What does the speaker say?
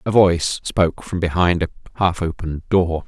A voice spoke from behind a half-opened door.